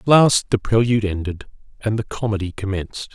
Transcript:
Last, the prelude ended, and the comedy commenced.